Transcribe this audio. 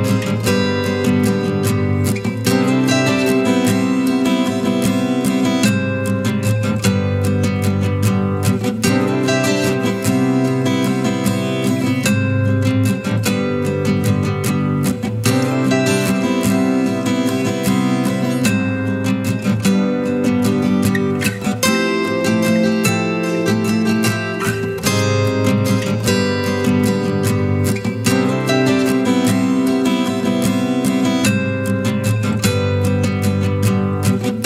(no speech)